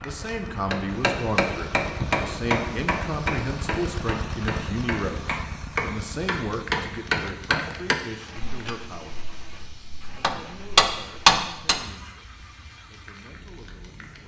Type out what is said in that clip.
The same comedy was gone through, the same incomprehensible strength in a puny rope, and the same work to get the refractory fish into her power. She had noticed our companionship, but her mental abilities were